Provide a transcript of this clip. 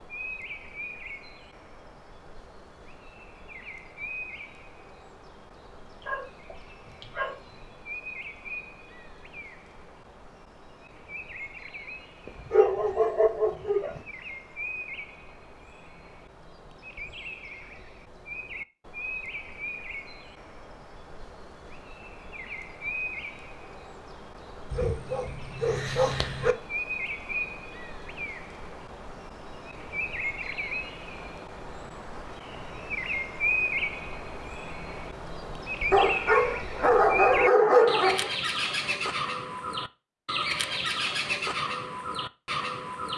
(no speech)